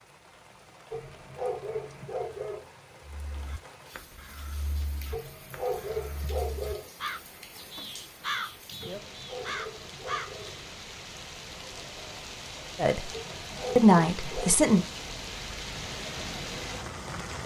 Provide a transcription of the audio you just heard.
Good night. You're sitting.